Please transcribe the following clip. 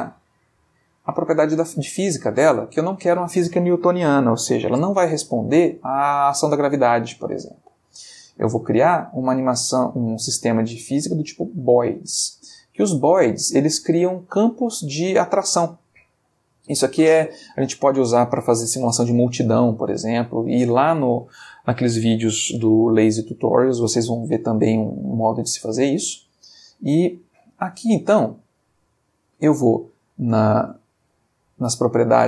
propriedade de física dela, que eu não quero uma física newtoniana, ou seja, ela não vai responder à ação da gravidade, por exemplo. Eu vou criar um sistema de física do tipo Boyds. Que os Boyds, eles criam campos de atração. Isso aqui a gente pode usar para fazer simulação de multidão, por exemplo, e lá naqueles vídeos do Lazy Tutorials vocês vão ver também um modo de se fazer isso. E aqui, então, eu vou nas propriedades